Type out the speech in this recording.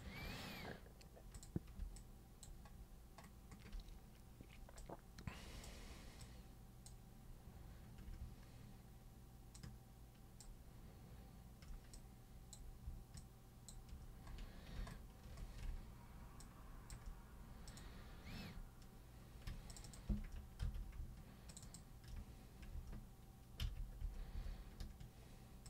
(no speech)